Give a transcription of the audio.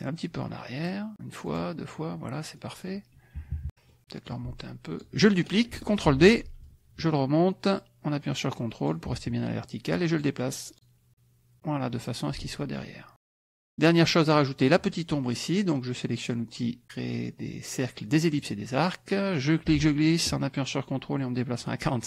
un petit peu en arrière, une fois, 2 fois, voilà, c'est parfait. Peut-être le remonter un peu. Je le duplique, CTRL D, je le remonte, en appuyant sur CTRL pour rester bien à la verticale, et je le déplace. Voilà, de façon à ce qu'il soit derrière. Dernière chose à rajouter, la petite ombre ici, donc je sélectionne l'outil créer des cercles, des ellipses et des arcs, je clique, je glisse en appuyant sur CTRL et en me déplaçant à 45